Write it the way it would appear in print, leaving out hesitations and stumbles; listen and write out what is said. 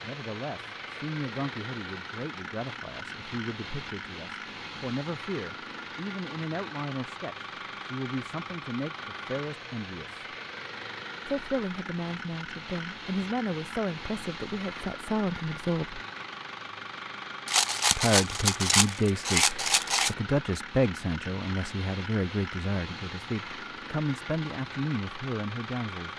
Nevertheless, seeing your Don Quixote would greatly gratify us if he would depict her to us, for never fear, even in an outline or sketch, she will be something to make the fairest envious. So thrilling had the man's narrative been, and his manner was so impressive that we had sat silent and absorbed. Tired to take his midday sleep, but the Duchess begged Sancho, unless he had a very great desire to go to sleep, to come and spend the afternoon with her and her damsels,